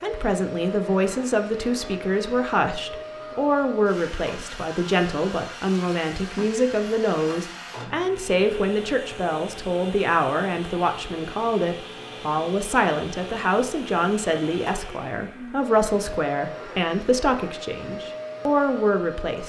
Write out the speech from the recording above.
And presently the voices of the two speakers were hushed, or were replaced by the gentle but unromantic music of the nose, and save when the church bells tolled the hour and the watchman called it, all was silent at the house of John Sedley, Esquire, of Russell Square, and the Stock Exchange, or were replaced